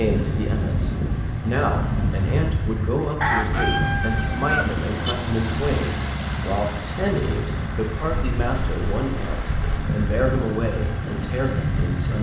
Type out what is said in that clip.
came to the ants. Now, an ant would go up to an ape and smite him and cut him in twain, whilst 10 apes could partly master one ant and bear him away and tear him in